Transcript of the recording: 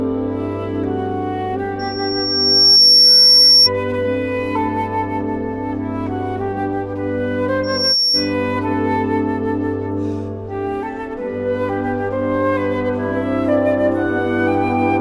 (no speech)